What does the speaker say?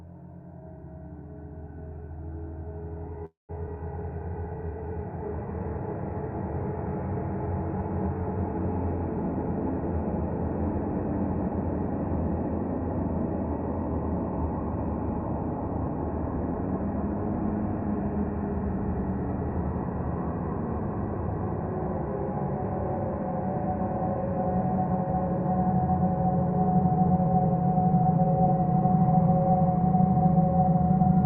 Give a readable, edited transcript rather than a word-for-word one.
(no speech)